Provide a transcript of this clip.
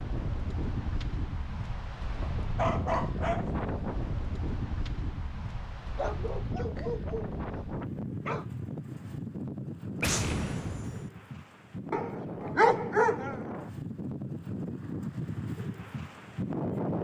(no speech)